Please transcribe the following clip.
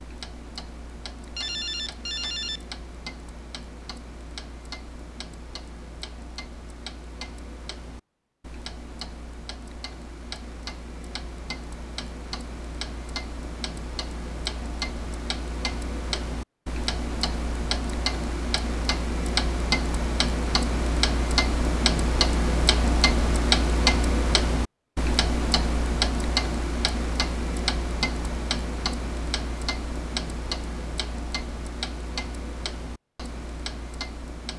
(no speech)